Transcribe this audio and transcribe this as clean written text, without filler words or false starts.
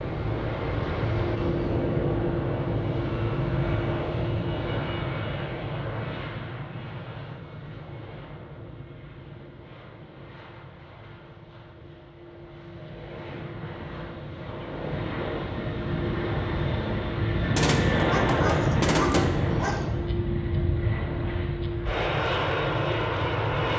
(no speech)